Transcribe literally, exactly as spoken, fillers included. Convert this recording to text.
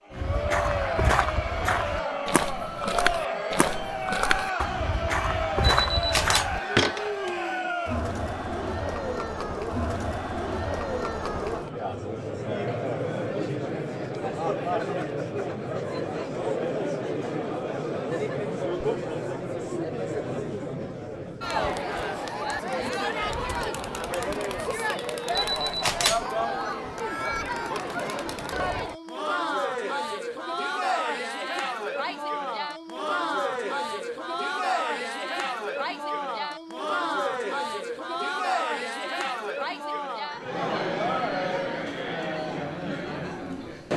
(no speech)